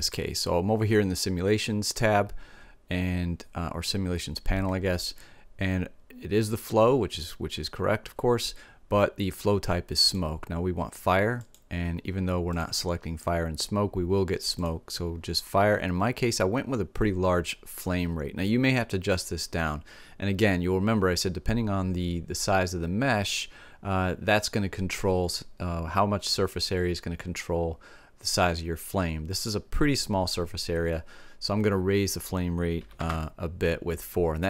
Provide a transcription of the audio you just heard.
this case. So I'm over here in the simulations tab, and or simulations panel, I guess, and it is the flow, which is correct, of course, but the flow type is smoke. Now we want fire, and even though we're not selecting fire and smoke, we will get smoke, so just fire. And in my case, I went with a pretty large flame rate. Now you may have to adjust this down, and again, you'll remember I said depending on the size of the mesh, that's going to control how much surface area is going to control the size of your flame. This is a pretty small surface area, so I'm going to raise the flame rate a bit with 4, and